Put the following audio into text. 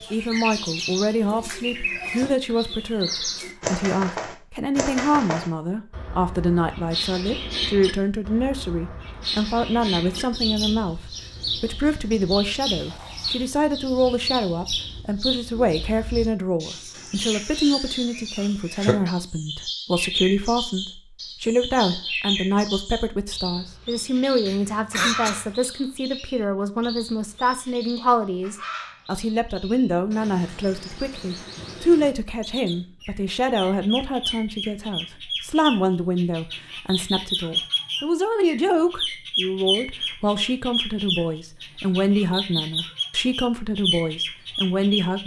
Even Michael, already half asleep, knew that she was perturbed, and he asked, "Can anything harm us, Mother?" After the night lights are lit, she returned to the nursery and found Nana with something in her mouth, which proved to be the boy's shadow. She decided to roll the shadow up and put it away carefully in a drawer, until a fitting opportunity came for telling her husband. It was securely fastened. She looked out, and the night was peppered with stars. It is humiliating to have to confess that this conceit of Peter was one of his most fascinating qualities. As he leapt out the window, Nana had closed it quickly. Too late to catch him, but his shadow had not had time to get out. Slam went the window, and snapped it all. "It was only a joke," he roared, while she comforted her boys, and Wendy hugged Nana.